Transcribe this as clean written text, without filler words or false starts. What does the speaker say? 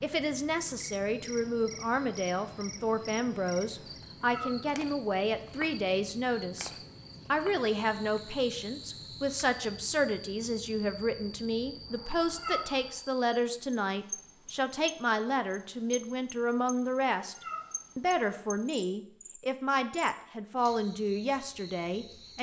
If it is necessary to remove Armadale from Thorpe Ambrose, I can get him away at 3 days' notice. I really have no patience with such absurdities as you have written to me. The post that takes the letters tonight shall take my letter to Midwinter among the rest. Better for me if my debt had fallen due yesterday,